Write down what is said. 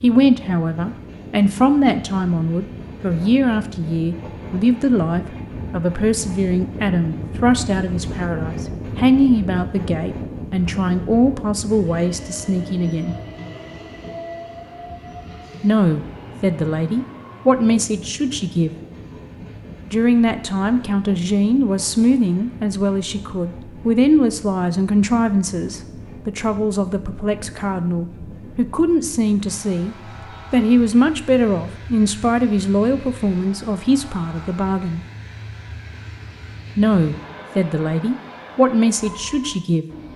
He went, however, and from that time onward, for year after year, lived the life of a persevering Adam thrust out of his paradise, hanging about the gate and trying all possible ways to sneak in again. "No," said the lady. What message should she give? During that time, Countess Jeanne was smoothing as well as she could, with endless lies and contrivances, the troubles of the perplexed cardinal, who couldn't seem to see that he was much better off in spite of his loyal performance of his part of the bargain. "No," said the lady. What message should she give?